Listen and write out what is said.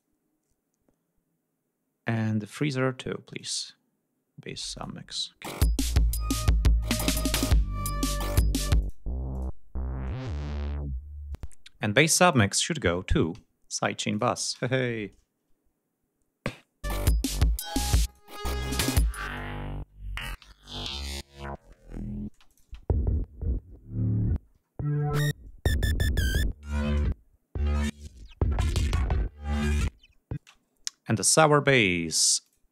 And the freezer too, please. Base submix. Okay. And base submix should go to sidechain bus. Hey. And the sour base